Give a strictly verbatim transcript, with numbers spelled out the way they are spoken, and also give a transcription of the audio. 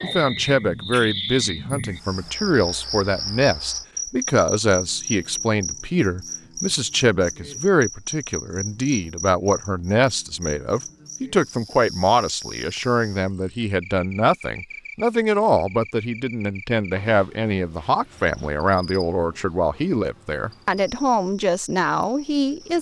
He found Chebek very busy hunting for materials for that nest because, as he explained to Peter, Missus Chebek is very particular indeed about what her nest is made of. He took them quite modestly, assuring them that he had done nothing, nothing at all, but that he didn't intend to have any of the Hawk family around the old orchard while he lived there. And at home just now, he is